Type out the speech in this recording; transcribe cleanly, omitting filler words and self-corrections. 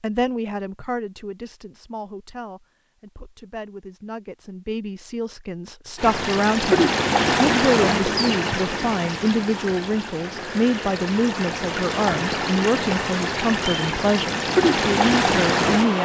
and then we had him carted to a distant small hotel and put to bed with his nuggets and baby sealskins stuffed around him. Midway of the sleeves were fine individual wrinkles made by the movements of her arms in working for his comfort and pleasure. They leave her, to me